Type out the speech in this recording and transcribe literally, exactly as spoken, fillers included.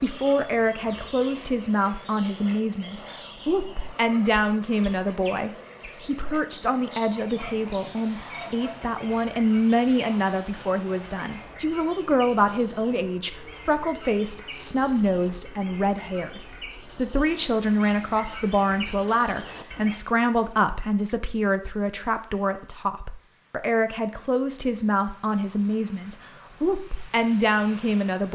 Before Eric had closed his mouth on his amazement, whoop, and down came another boy. He perched on the edge of the table and ate that one and many another before he was done. She was a little girl about his own age, freckled-faced, snub-nosed, and red-haired. The three children ran across the barn to a ladder and scrambled up and disappeared through a trapdoor at the top. Eric had closed his mouth on his amazement, whoop, and down came another boy.